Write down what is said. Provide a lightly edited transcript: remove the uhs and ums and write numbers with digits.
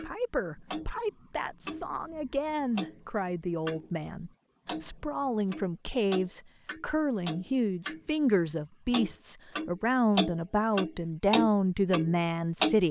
"Piper, pipe that song again," cried the old man. Sprawling from caves, curling huge fingers of beasts around and about and down to the Man City.